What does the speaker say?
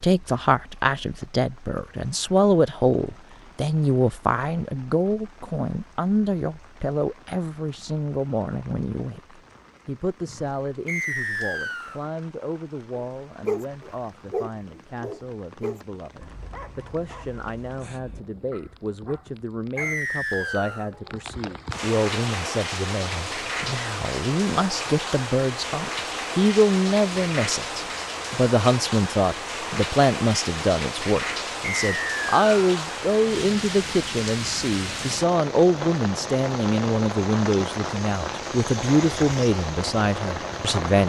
Take the heart out of the dead bird and swallow it whole. Then you will find a gold coin under your pillow every single morning when you wake." He put the salad into his wallet, climbed over the wall, and went off to find the castle of his beloved. The question I now had to debate was which of the remaining couples I had to pursue. The old woman said to the man, "Now we must get the bird's heart. He will never miss it." But the huntsman thought the plant must have done its work, and said, "I will go into the kitchen and see." He saw an old woman standing in one of the windows looking out, with a beautiful maiden beside her. Disadvantage